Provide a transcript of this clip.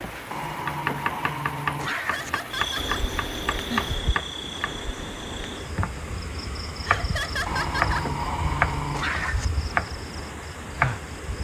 (no speech)